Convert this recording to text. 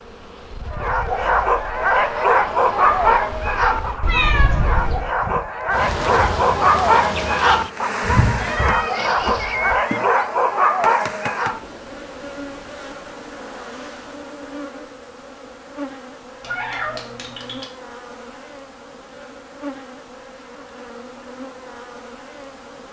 (no speech)